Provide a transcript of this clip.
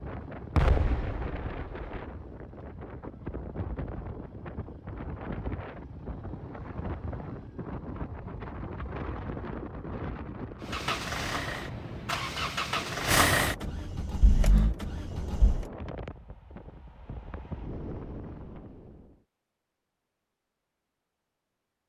(no speech)